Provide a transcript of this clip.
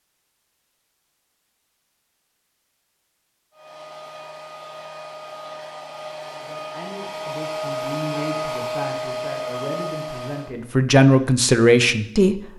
For general consideration.